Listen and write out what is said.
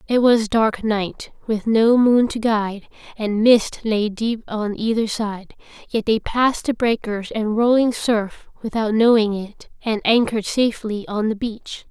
It was dark night, with no moon to guide, and mist lay deep on either side, yet they passed the breakers and rolling surf without knowing it, and anchored safely on the beach.